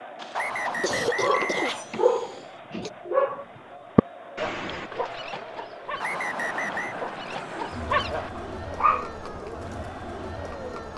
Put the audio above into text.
(no speech)